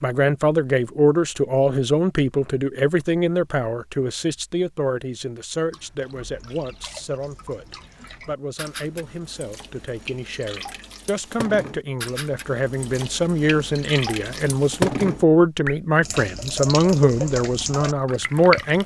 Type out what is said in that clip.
My grandfather gave orders to all his own people to do everything in their power to assist the authorities in the search that was at once set on foot, but was unable himself to take any share in it. Just come back to England after having been some years in India, and was looking forward to meet my friends, among whom there was none I was more anxious